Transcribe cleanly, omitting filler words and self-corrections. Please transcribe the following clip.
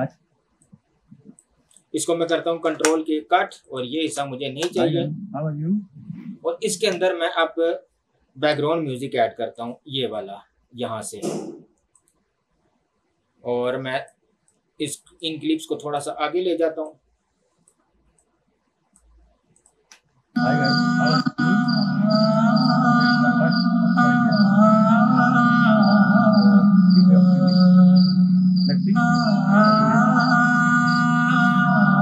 इसको मैं करता हूँ कंट्रोल की कट, और ये हिस्सा मुझे नहीं चाहिए। और इसके अंदर मैं अब बैकग्राउंड म्यूजिक ऐड करता हूँ, ये वाला यहाँ से, और मैं इन क्लिप्स को थोड़ा सा आगे ले जाता हूँ।